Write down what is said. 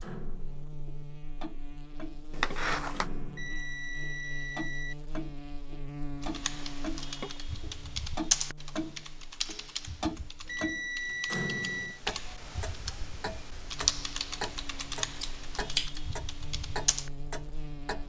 (no speech)